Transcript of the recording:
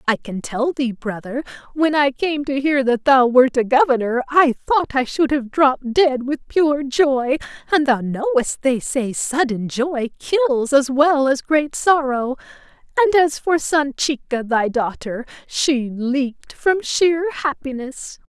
I can tell thee, brother, when I came to hear that thou wert a governor, I thought I should have dropped dead with pure joy, and thou knowest they say sudden joy kills as well as great sorrow. And as for Sanchica thy daughter, she leaped from sheer happiness.